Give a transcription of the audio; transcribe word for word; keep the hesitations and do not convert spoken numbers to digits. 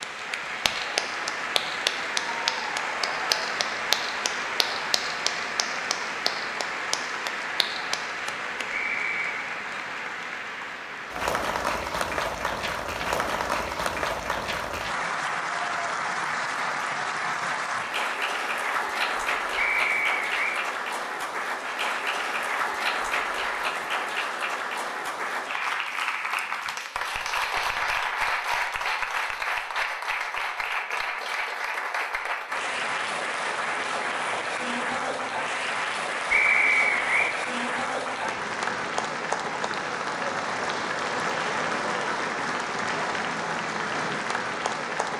(no speech)